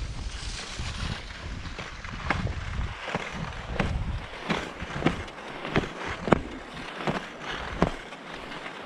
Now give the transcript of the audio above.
(no speech)